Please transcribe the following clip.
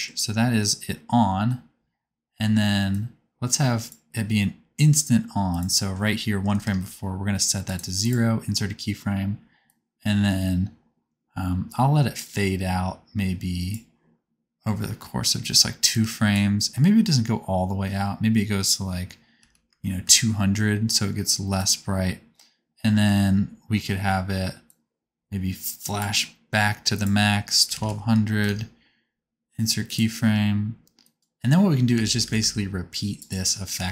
So that is it on. And then let's have it be an instant on. So right here, one frame before, we're going to set that to 0, insert a keyframe, and then I'll let it fade out maybe over the course of just like 2 frames. And maybe it doesn't go all the way out. Maybe it goes to like, 200, so it gets less bright. And then we could have it maybe flash back to the max, 1200, insert keyframe. And then what we can do is just basically repeat this effect